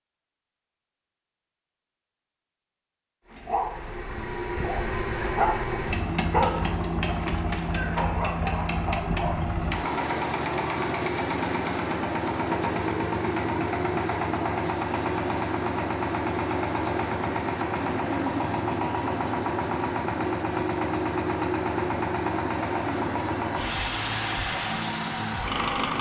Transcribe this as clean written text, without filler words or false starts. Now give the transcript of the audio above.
(no speech)